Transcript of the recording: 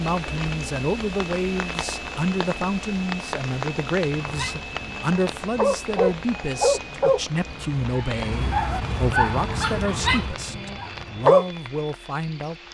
mountains and over the waves, under the fountains and under the graves, under floods that are deepest, which Neptune obey, over rocks that are steepest, love will find out